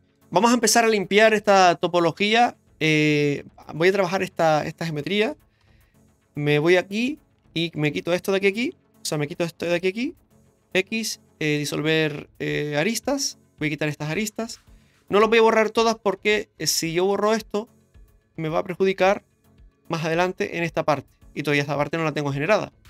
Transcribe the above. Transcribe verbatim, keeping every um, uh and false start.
Vamos a empezar a limpiar esta topología. Eh, voy a trabajar esta, esta geometría. Me voy aquí y me quito esto de aquí aquí. O sea, me quito esto de aquí aquí. X, eh, disolver eh, aristas. Voy a quitar estas aristas. No las voy a borrar todas porque eh, si yo borro esto, me va a perjudicar más adelante en esta parte. Y todavía esta parte no la tengo generada.